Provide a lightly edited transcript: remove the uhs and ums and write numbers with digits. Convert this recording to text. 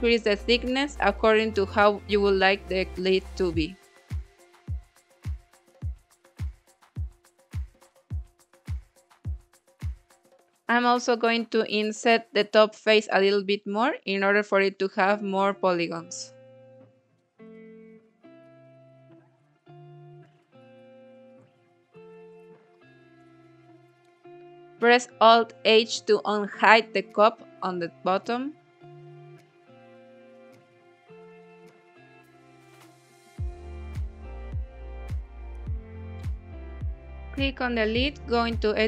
increase the thickness according to how you would like the lid to be. I'm also going to inset the top face a little bit more in order for it to have more polygons. Press Alt-H to unhide the cup on the bottom. Click on the lid, go into